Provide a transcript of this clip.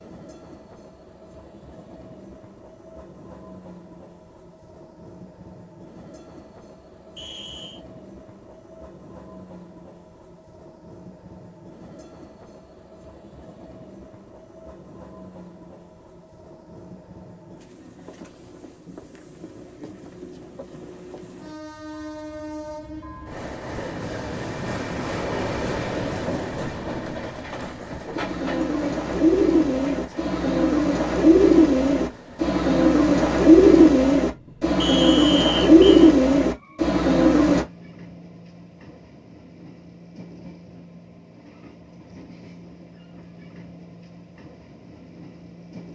(no speech)